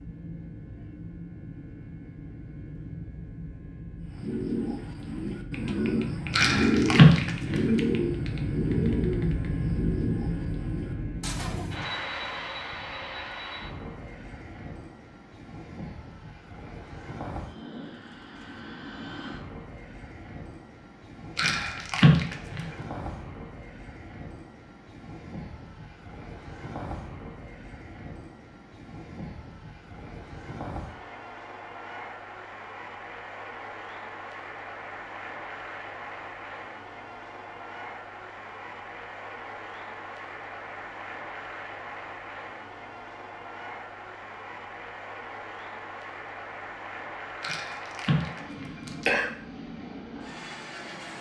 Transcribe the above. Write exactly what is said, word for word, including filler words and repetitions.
(no speech)